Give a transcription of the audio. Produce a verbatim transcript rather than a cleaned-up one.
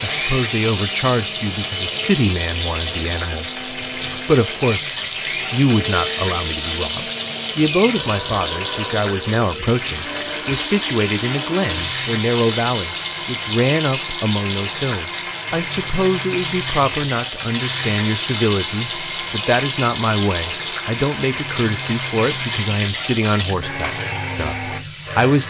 I suppose they overcharged you because a city man wanted the animal. But of course, you would not allow me to be robbed. The abode of my fathers, which I was now approaching, was situated in a glen or narrow valley, which ran up among those hills. I suppose it would be proper not to understand your civility, but that is not my way. I don't make a courtesy for it because I am sitting on horseback. No. I was